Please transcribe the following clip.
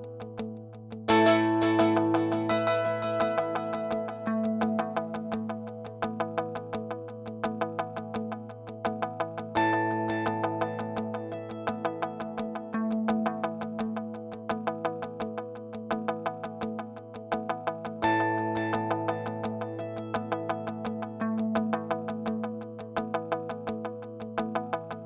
(no speech)